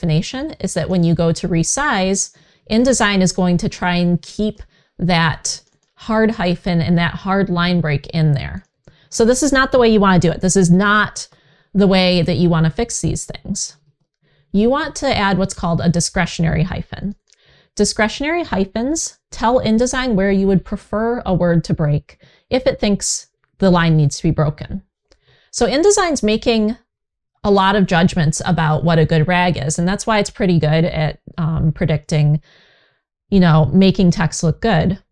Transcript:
definition is that when you go to resize, InDesign is going to try and keep that hard hyphen and that hard line break in there. So this is not the way you want to do it. This is not the way that you want to fix these things. You want to add what's called a discretionary hyphen. Discretionary hyphens tell InDesign where you would prefer a word to break if it thinks the line needs to be broken. So InDesign's making a lot of judgments about what a good rag is, and that's why it's pretty good at predicting, you know, making text look good.